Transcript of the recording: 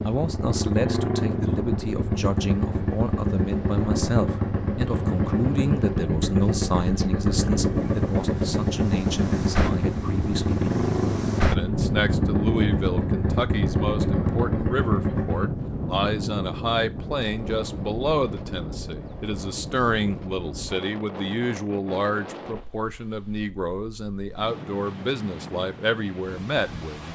I was thus led to take the liberty of judging of all other men by myself, and of concluding that there was no science in existence that was of such a nature as I had previously believed. Providence, next to Louisville, Kentucky's most important river port, lies on a high plain just below the Tennessee. It is a stirring little city with the usual large proportion of Negroes, and the outdoor business life everywhere met with